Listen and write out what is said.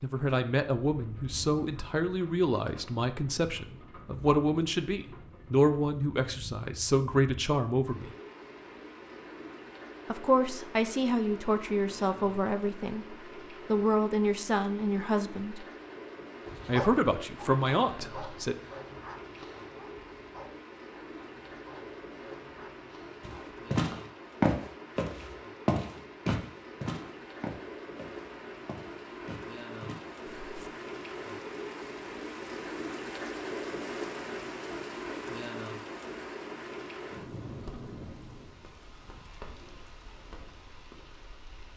Never had I met a woman who so entirely realized my conception of what a woman should be, nor one who exercised so great a charm over me. Of course, I see how you torture yourself over everything. The world and your son and your husband. I have heard about you from my aunt, said...